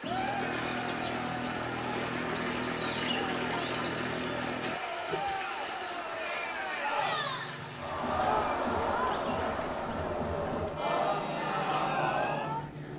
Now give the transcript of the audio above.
(no speech)